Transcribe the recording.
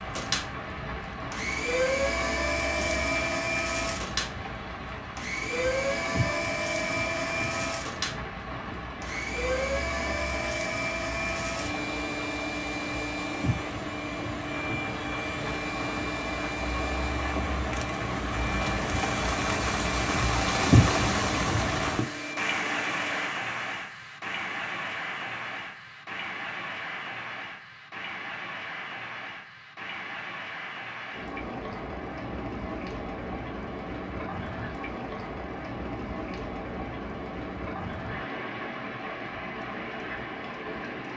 (no speech)